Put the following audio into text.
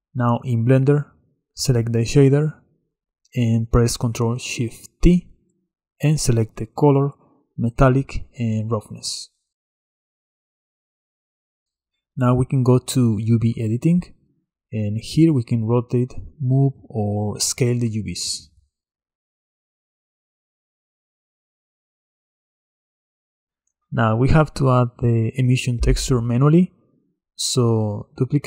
Now in Blender, select the shader and press Ctrl-Shift-T and select the color, metallic and roughness. Now we can go to UV editing, and here we can rotate, move or scale the UVs. Now we have to add the emission texture manually, so duplicate